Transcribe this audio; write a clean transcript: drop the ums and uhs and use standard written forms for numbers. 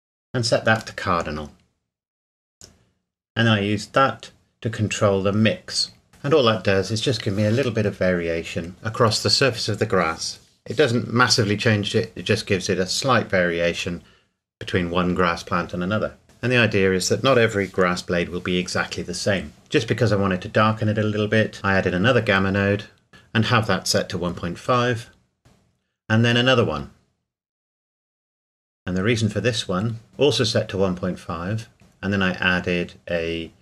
and set that to cardinal. And I use that to control the mix. And all that does is just give me a little bit of variation across the surface of the grass. It doesn't massively change it, it just gives it a slight variation between one grass plant and another. And the idea is that not every grass blade will be exactly the same. Just because I wanted to darken it a little bit, I added another gamma node and have that set to 1.5, and then another one. And the reason for this one, also set to 1.5, and then I added a